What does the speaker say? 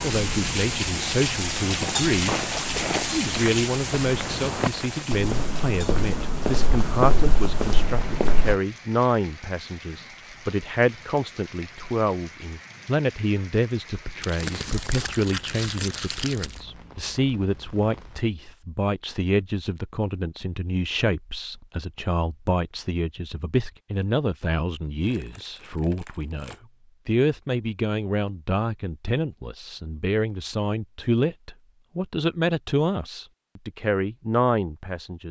Although good-natured and social to a degree, he was really one of the most self-conceited men I ever met. This compartment was constructed to carry 9 passengers, but it had constantly 12 in. The planet he endeavours to portray is perpetually changing its appearance. The sea with its white teeth bites the edges of the continents into new shapes, as a child bites the edges of a biscuit. In another 1,000 years, for aught we know, the earth may be going round dark and tenantless and bearing the sign "To Let." What does it matter to us? To carry 9 passengers.